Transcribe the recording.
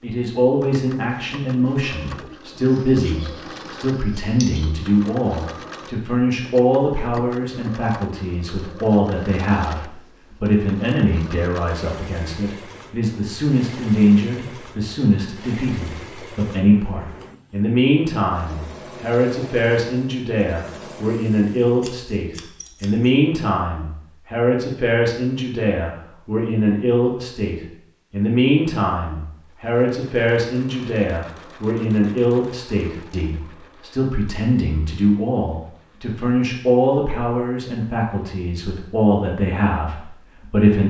It is always in action and motion, still busy, still pretending to do all, to furnish all the powers and faculties with all that they have. But if an enemy dare rise up against it, it is the soonest endangered, the soonest defeated, of any part. In the meantime, Herod's affairs in Judea were in an ill state. In the meantime, Herod's affairs in Judea were in an ill state. In the meantime, Herod's affairs in Judea were in an ill state, still pretending to do all, to furnish all the powers and faculties with all that they have. But if an